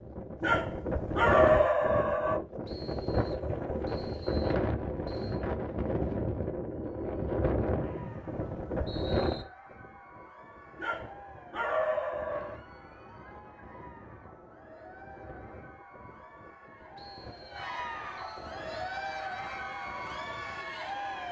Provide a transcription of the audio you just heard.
(no speech)